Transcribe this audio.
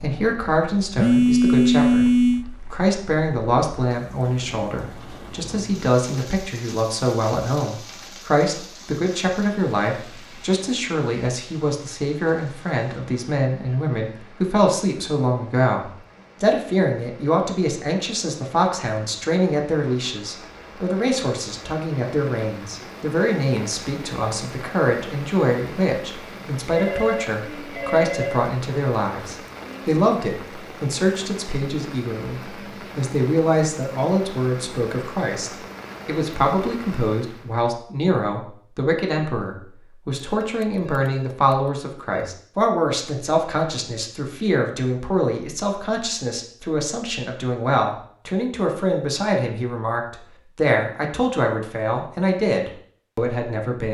And here carved in stone is the Good Shepherd, Christ bearing the lost lamb on his shoulder, just as he does in the picture you love so well at home. Christ, the Good Shepherd of your life, just as surely as he was the Savior and friend of these men and women who fell asleep so long ago. Instead of fearing it, you ought to be as anxious as the foxhounds straining at their leashes, or the racehorses tugging at their reins. Their very names speak to us of the courage and joy which, in spite of torture, Christ had brought into their lives. They loved it, and searched its pages eagerly, as they realized that all its words spoke of Christ. It was probably composed whilst Nero, the wicked emperor, was torturing and burning the followers of Christ. Far worse than self-consciousness through fear of doing poorly is self-consciousness through assumption of doing well. Turning to a friend beside him, he remarked, "There, I told you I would fail, and I did." Though it had never been.